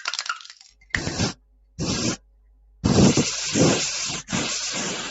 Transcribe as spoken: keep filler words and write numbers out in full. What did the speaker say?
(no speech)